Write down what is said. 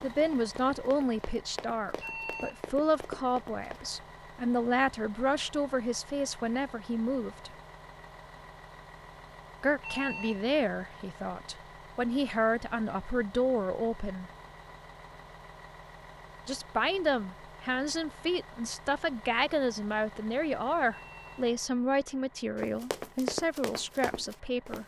The bin was not only pitch dark, but full of cobwebs, and the latter brushed over his face whenever he moved. "Gurk can't be there," he thought, when he heard an upper door open. "Just bind him, hands and feet, and stuff a gag in his mouth, and there you are," lay some writing material and several scraps of paper.